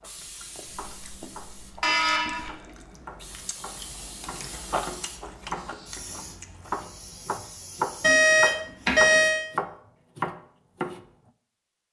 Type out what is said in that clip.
(no speech)